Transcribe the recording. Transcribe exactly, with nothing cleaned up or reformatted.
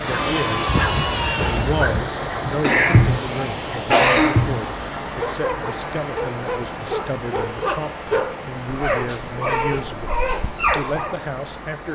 There is, or was, no physical link with the main report except the skeleton that was discovered in the trunk when we were there many years ago. He left the house after